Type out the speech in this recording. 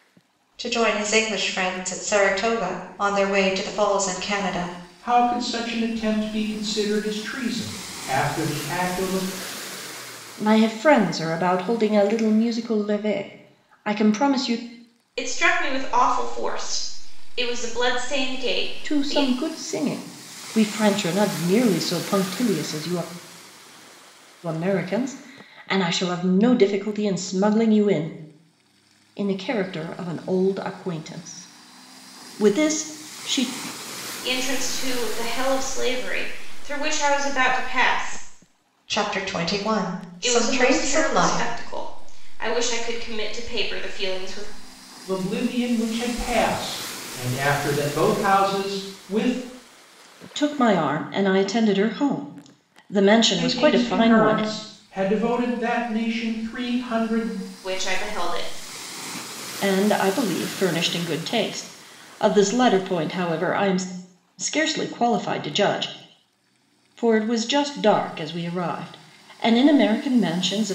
To join his English friends at Saratoga on their way to the Falls in Canada. How could such an attempt be considered as treason after the act of... My friends are about holding a little musical levee. I can promise you... It struck me with awful force. It was a blood-stained gate. To some good singing. We French are not nearly so punctilious as you Americans, and I shall have no difficulty in smuggling you in the character of an old acquaintance. With this, she... Entrance to the hell of slavery, through which I was about to pass. Chapter 21. It was a most terrible spectacle. I wish I could commit to paper the feelings with... Oblivion which had passed, and after that both houses, with... took my arm, and I attended her home. The mansion was quite a fine one. Had devoted that nation 300... which I beheld it. And, I believe, furnished in good taste. Of this latter point, however, I am scarcely qualified to judge, for it was just dark as we arrived, and in American mansions